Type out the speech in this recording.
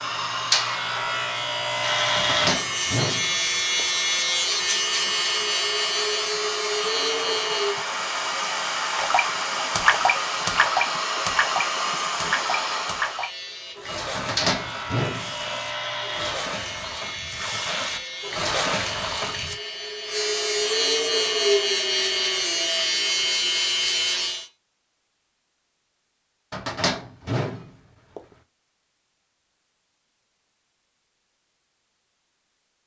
(no speech)